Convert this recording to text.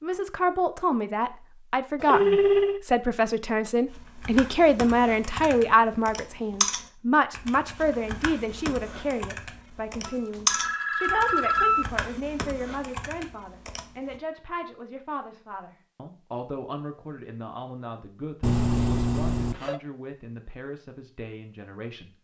"Mrs. Carr-Boldt told me that. I'd forgotten," said Professor Tennyson, and he carried the matter entirely out of Margaret's hands, much, much further indeed than she would have carried it, by continuing: "She tells me that Quincyport was named for your mother's grandfather, and that Judge Paget was your father's father." Although unrecorded in the Almanach de Gotha, was one to conjure with in the Paris of his day and generation.